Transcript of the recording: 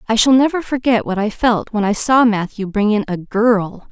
I shall never forget what I felt when I saw Matthew bring in a girl